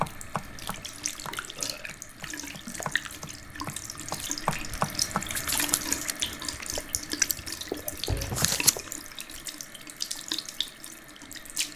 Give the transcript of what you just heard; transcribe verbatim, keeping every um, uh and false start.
(no speech)